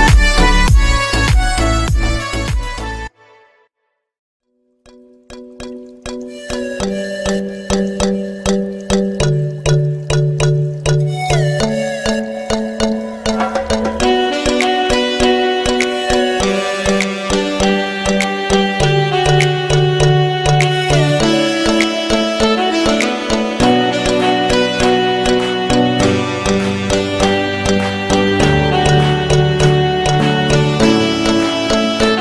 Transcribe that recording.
(no speech)